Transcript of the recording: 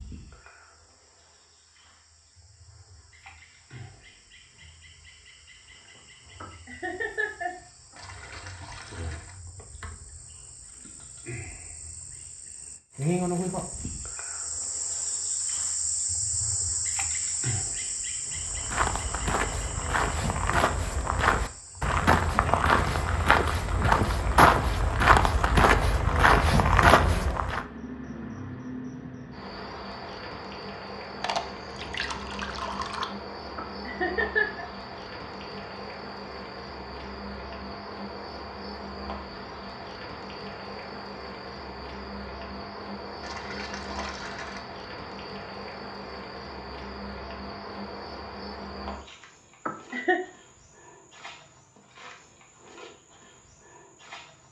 Ngono kuwi, Pak.